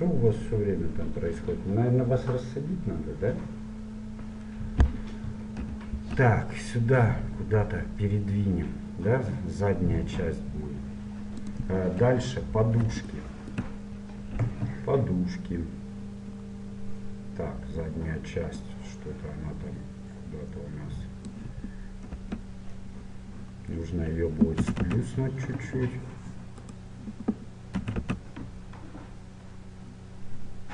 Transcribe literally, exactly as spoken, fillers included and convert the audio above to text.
Что у вас все время там происходит? Наверное, вас рассадить надо, да? Так, сюда куда-то передвинем, да? Задняя часть будет. А дальше подушки. Подушки. Так, задняя часть. Что-то она там куда-то у нас. Нужно ее будет сплюснуть чуть-чуть.